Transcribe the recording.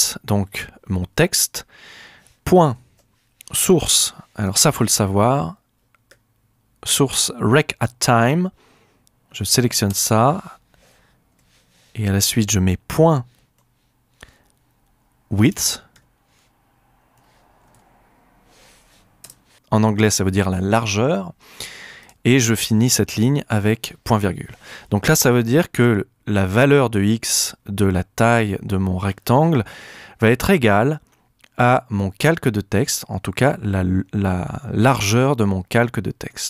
passe donc mon texte. Point source, alors ça faut le savoir, source rec at time, je sélectionne ça, et à la suite je mets point width, en anglais ça veut dire la largeur, et je finis cette ligne avec point virgule. Donc là ça veut dire que la valeur de x de la taille de mon rectangle va être égale à mon calque de texte, en tout cas la largeur de mon calque de texte.